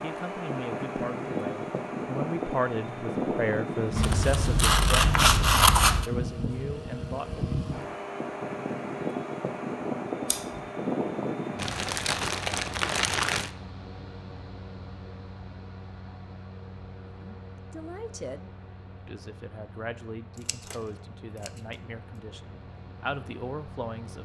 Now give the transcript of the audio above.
He accompanied me a good part of the way, and when we parted with a prayer for the success of this trip, there was a new and thoughtful Delighted. As if it had gradually decomposed into that nightmare condition, out of the overflowings of